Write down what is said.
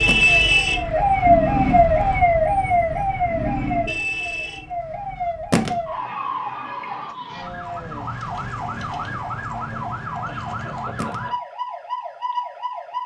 (no speech)